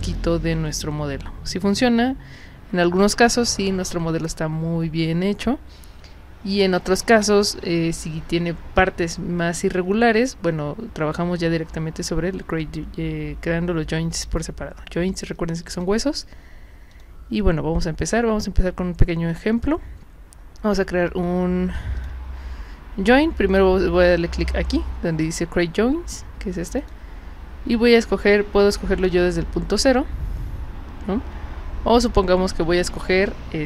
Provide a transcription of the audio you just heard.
poquito de nuestro modelo. Si funciona, en algunos casos sí, nuestro modelo está muy bien hecho, y en otros casos si tiene partes más irregulares, bueno, trabajamos ya directamente sobre el creando los joints por separado. Joints, recuerden que son huesos. Y bueno, vamos a empezar con un pequeño ejemplo. Vamos a crear un join. Primero voy a darle clic aquí donde dice create joins, que es este, y voy a escoger, puedo escogerlo yo desde el punto 0, ¿no? O supongamos que voy a escoger